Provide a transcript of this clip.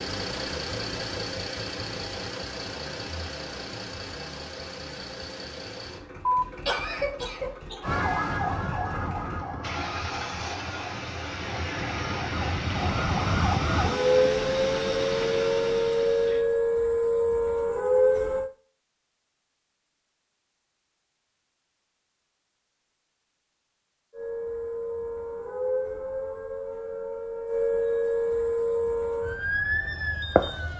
(no speech)